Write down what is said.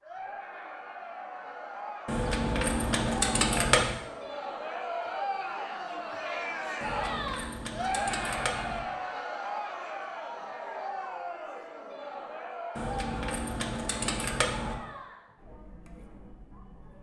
(no speech)